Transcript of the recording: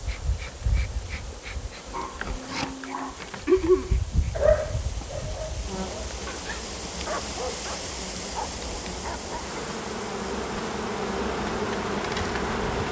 (no speech)